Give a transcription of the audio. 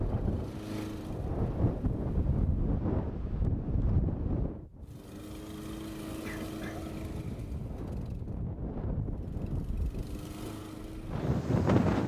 (no speech)